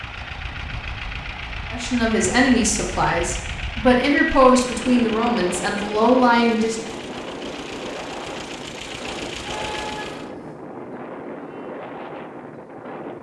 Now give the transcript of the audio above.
Of his enemies' supplies, but interposed between the Romans and the low-lying district.